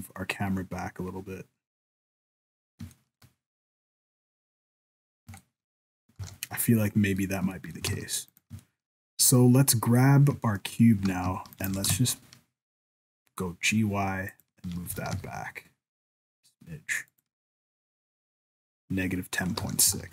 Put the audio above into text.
our camera back a little bit. I feel like maybe that might be the case. So let's grab our cube now and let's just go GY and move that back. Smidge. -10.6.